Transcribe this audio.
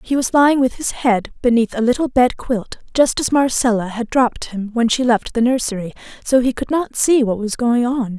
He was lying with his head beneath a little bed quilt, just as Marcella had dropped him when she left the nursery, so he could not see what was going on.